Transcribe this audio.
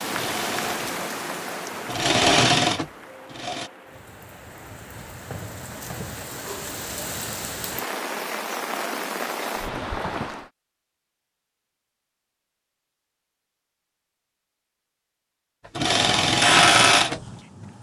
(no speech)